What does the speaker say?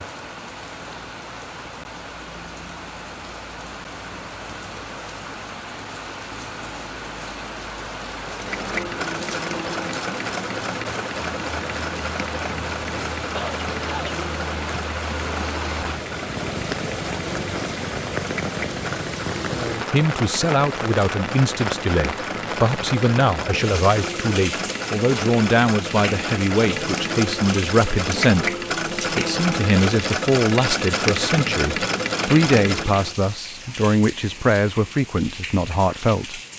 Him to sell out without an instant's delay. Perhaps even now I shall arrive too late. Although drawn downwards by the heavy weight which hastened his rapid descent, it seemed to him as if the fall lasted for a century. 3 days passed thus, during which his prayers were frequent if not heartfelt.